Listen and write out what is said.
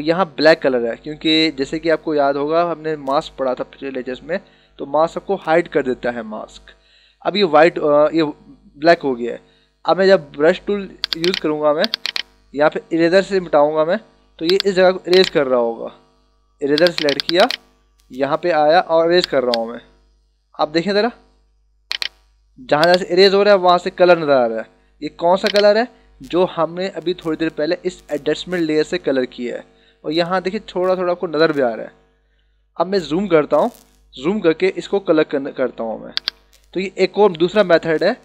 यहाँ black colour है, क्योंकि जैसे कि आपको याद होगा हमने मास्क पढ़ा था पिछले लेक्चर्स में, तो मास्क को हाइड कर देता है मास्क। अब ये ये ब्लैक हो गया है। अब मैं जब ब्रश टूल यूज़ करूँगा, मैं यहाँ पे इरेजर से मिटाऊँगा मैं, तो ये इस जगह को इरेज कर रहा होगा। इरेजर सेलेक्ट किया, यहाँ पे आया और इरेज कर रहा हूँ मैं। आप देखें ज़रा, जहाँ जहाँ से इरेज हो रहा है वहाँ से कलर नज़र आ रहा है। ये कौन सा कलर है? जो हमने अभी थोड़ी देर पहले इस एडजस्टमेंट लेयर से कलर किया है। और यहाँ देखिए थोड़ा थोड़ा आपको नज़र भी आ रहा है। अब मैं जूम करता हूँ, जूम करके इसको कलर करता हूँ मैं। तो ये एक और दूसरा मेथड है